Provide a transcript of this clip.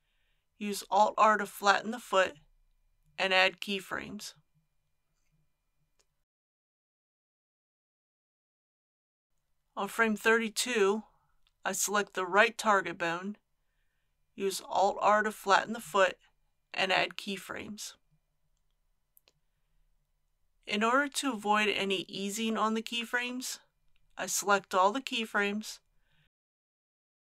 Use Alt-R to flatten the foot and add keyframes. On frame 32, I select the right target bone, use Alt-R to flatten the foot, and add keyframes. In order to avoid any easing on the keyframes, I select all the keyframes,